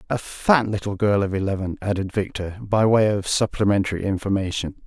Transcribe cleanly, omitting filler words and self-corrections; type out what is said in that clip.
"A fat little girl of 11, added Victor, by way of supplementary information.